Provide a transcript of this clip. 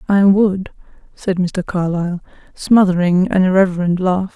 "I would," said Mr. Carlyle, smothering an irreverent laugh.